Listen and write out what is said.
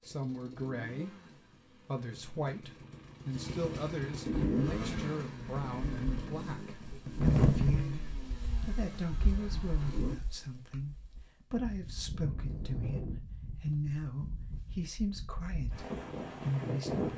Some were gray, others white, and still others a mixture of brown and black. I fear that donkey was worried about something, but I have spoken to him, and now he seems quiet and reasonable.